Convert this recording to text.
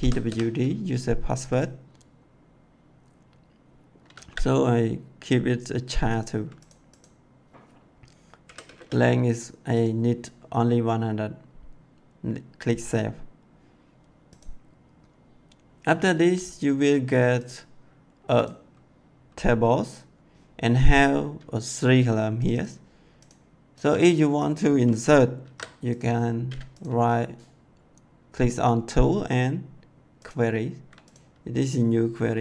pwd user password. So I keep it a char too. Length is I need only 100. Click save. After this, you will get a tables and have a 3 column here. So if you want to insert, you can click on tool and query. It is a new query.